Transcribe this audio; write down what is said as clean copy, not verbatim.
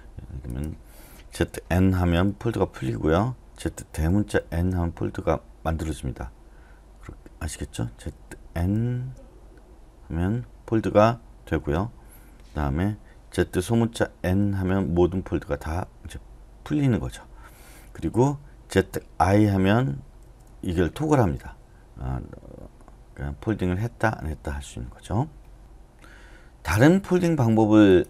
그러면 ZN 하면 폴더가 풀리고요. Z대문자 N 하면 폴더가 만들어집니다. 아시겠죠? ZN 하면 폴더가 되고요. 그 다음에 Z 소문자 N 하면 모든 폴더가 다 이제 풀리는 거죠. 그리고 ZI 하면 이걸 토글합니다. 그러니까 폴딩을 했다 안 했다 할 수 있는 거죠. 다른 폴딩 방법을